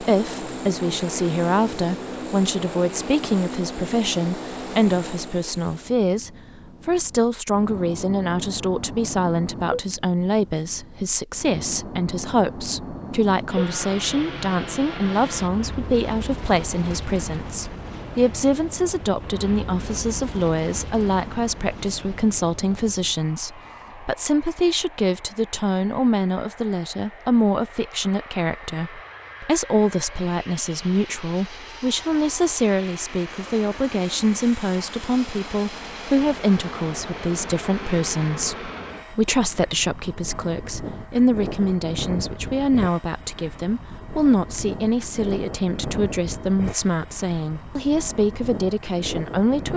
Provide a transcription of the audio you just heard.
If, as we shall see hereafter, one should avoid speaking of his profession and of his personal affairs, for a still stronger reason an artist ought to be silent about his own labours, his success, and his hopes. Too light conversation, dancing, and love songs would be out of place in his presence. The observances adopted in the offices of lawyers are likewise practised with consulting physicians, but sympathy should give to the tone or manner of the latter a more affectionate character. As all this politeness is mutual, we shall necessarily speak of the obligations imposed upon people who have intercourse with these different persons. We trust that the shopkeepers' clerks, in the recommendations which we are now about to give them, will not see any silly attempt to address them with smart saying. We here speak of a dedication only to